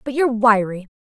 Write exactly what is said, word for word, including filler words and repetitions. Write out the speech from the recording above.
but you're wiry.